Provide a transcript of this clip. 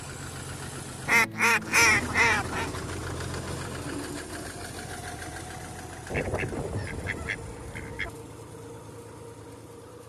(no speech)